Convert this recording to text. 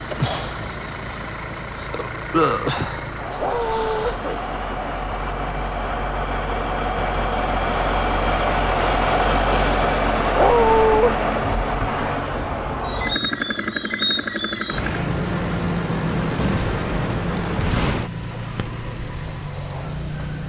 (no speech)